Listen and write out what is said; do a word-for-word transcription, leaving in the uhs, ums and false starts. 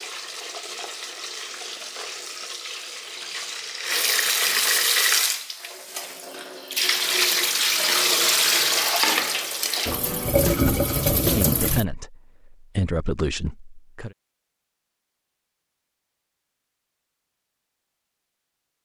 Lieutenant, interrupted Lucian.